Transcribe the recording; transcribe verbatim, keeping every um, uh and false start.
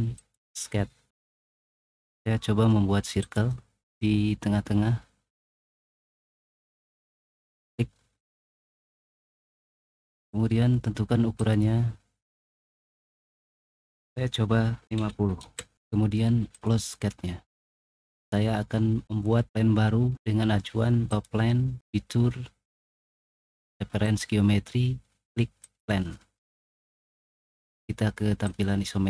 sketch. Saya coba membuat circle di tengah-tengah. Klik. Kemudian tentukan ukurannya. Saya coba lima puluh. Kemudian close sketch-nya. Saya akan membuat line baru dengan acuan top line, fitur, reference geometri, klik plan. Kita ke tampilan isometri.